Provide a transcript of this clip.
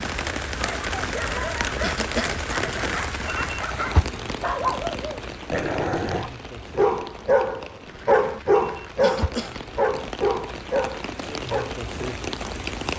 (no speech)